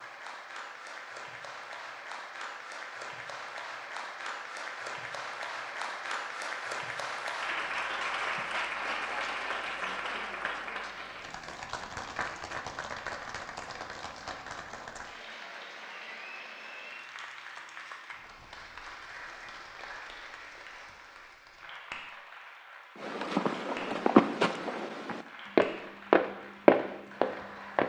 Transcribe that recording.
(no speech)